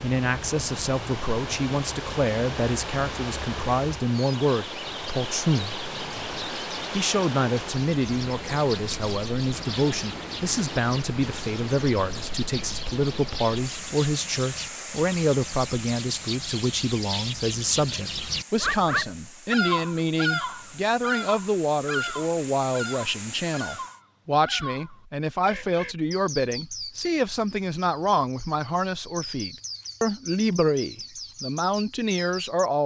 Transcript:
In an access of self-reproach, he once declared that his character was comprised in one word, poltroon. He showed neither timidity nor cowardice, however, in his devotion. This is bound to be the fate of every artist who takes his political party, or his church, or any other propagandist group to which he belongs as his subject. Wisconsin, Indian meaning gathering of the waters or wild rushing channel. Watch me, and if I fail to do your bidding, see if something is not wrong with my harness or feet. Libri, the mountaineers are all